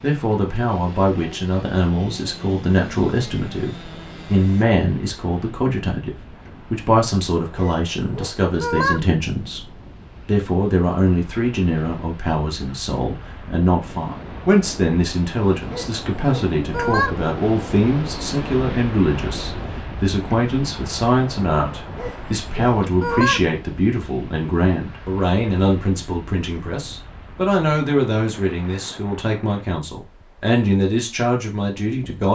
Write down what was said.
Therefore the power by which in other animals is called the natural estimative, in man is called the cogitative, which by some sort of collation discovers these intentions. Therefore there are only 3 genera of powers in the soul, and not 5. Whence then this intelligence, this capacity to talk about all themes, secular and religious, this acquaintance with science and art, this power to appreciate the beautiful and grand? Arraign an unprincipled printing press, but I know there are those reading this who will take my counsel, and in the discharge of my duty to God